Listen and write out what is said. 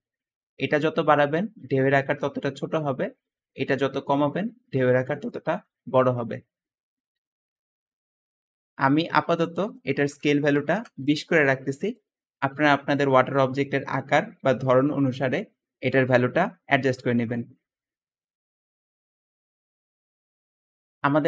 এটা যত বাড়াবেন ঢেউয়ের আকার ততটা ছোট হবে, এটা যত কমাবেন ঢেউয়ের আকার ততটা বড় হবে। আমি আপাতত এটার স্কেল ভ্যালুটা 20 করে রাখতেছি। আপনারা আপনাদের ওয়াটার অবজেক্টের আকার বা ধরন অনুসারে এটার ভ্যালুটা অ্যাডজাস্ট করে নেবেন। আমাদের